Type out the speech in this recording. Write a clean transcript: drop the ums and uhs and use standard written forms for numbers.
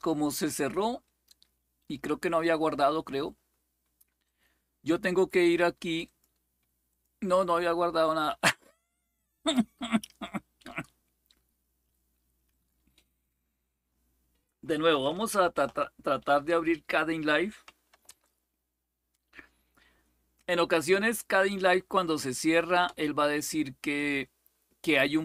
como se cerró y creo que no había guardado, yo tengo que ir aquí. No había guardado nada. De nuevo, vamos a tratar de abrir Kdenlive. En ocasiones Kdenlive, cuando se cierra, él va a decir que hay un